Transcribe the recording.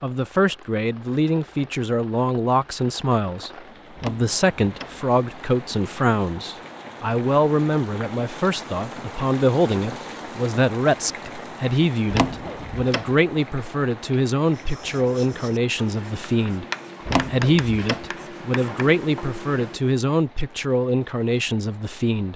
Of the first grade, the leading features are long locks and smiles. Of the second, frogged coats and frowns. I well remember that my first thought, upon beholding it, was that Retzch, had he viewed it, would have greatly preferred it to his own pictorial incarnations of the fiend.